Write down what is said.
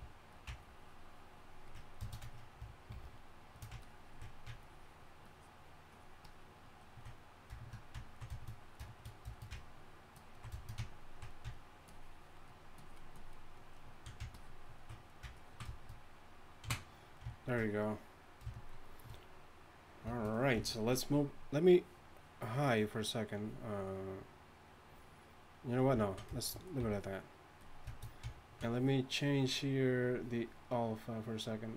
There you go. All right, so let's move. Let me hide for a second. You know what? No, let's leave it at that. And let me change here the alpha for a second.